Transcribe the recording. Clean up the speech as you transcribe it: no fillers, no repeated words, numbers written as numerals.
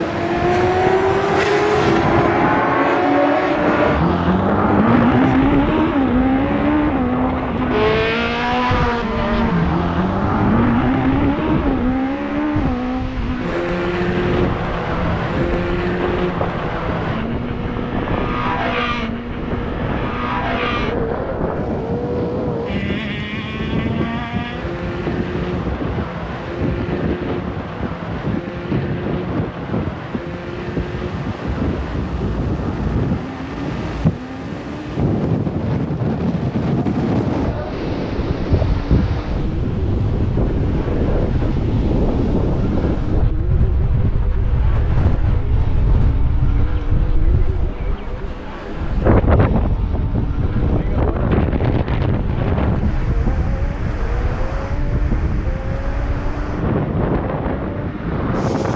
(no speech)